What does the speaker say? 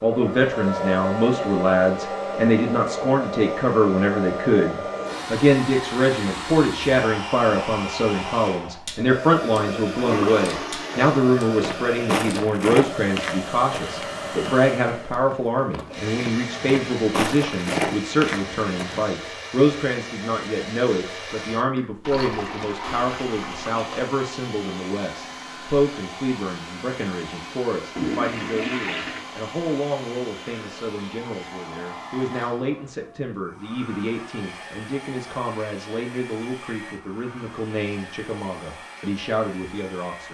Although veterans now, most were lads, and they did not scorn to take cover whenever they could. Again, Dick's regiment poured its shattering fire upon the southern columns, and their front lines were blown away. Now the rumor was spreading that he'd warned Rosecrans to be cautious, but Bragg had a powerful army, and when he reached favorable positions, would certainly turn and fight. Rosecrans did not yet know it, but the army before him was the most powerful that the South ever assembled in the West. Polk and Cleburne and Breckinridge and Forrest fighting their leaders, and a whole long roll of famous Southern generals were there. It was now late in September, the eve of the 18th, and Dick and his comrades lay near the little creek with the rhythmical name Chickamauga, that he shouted with the other officers.